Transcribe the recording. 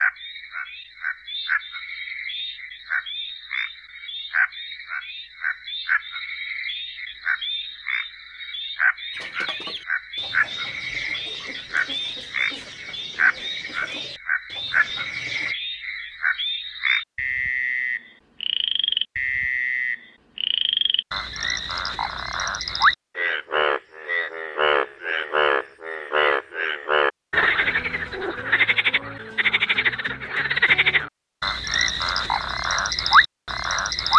(no speech)